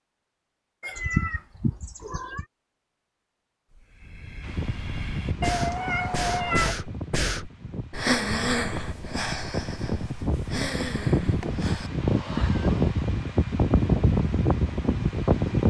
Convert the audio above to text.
(no speech)